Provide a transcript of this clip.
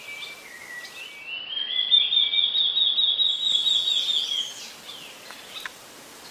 (no speech)